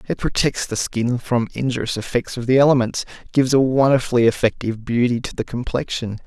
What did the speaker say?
It protects the skin from injurious effects of the elements, gives a wonderfully effective beauty to the complexion,